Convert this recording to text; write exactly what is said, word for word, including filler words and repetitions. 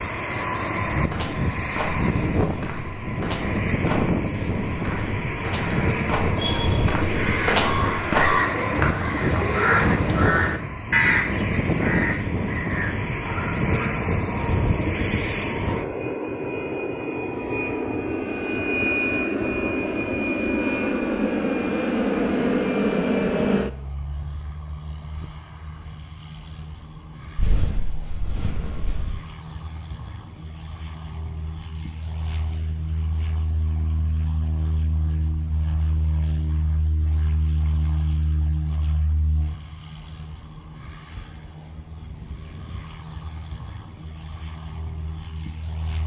(no speech)